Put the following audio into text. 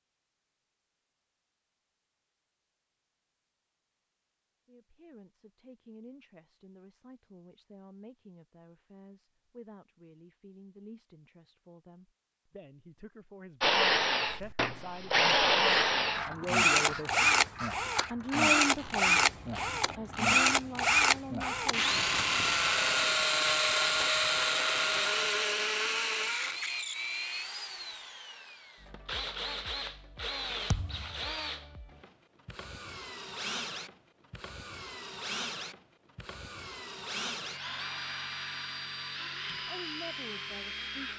The appearance of taking an interest in the recital which they are making of their affairs, without really feeling the least interest for them. Then he took her for his bride, set her inside of his and rode away with her. And lo and behold, as the moonlight fell on their faces,